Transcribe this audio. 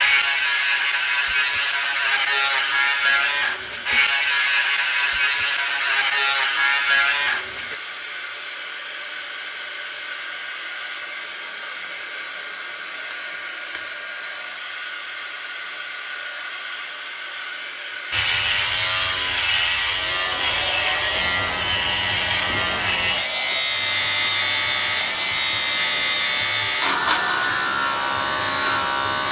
(no speech)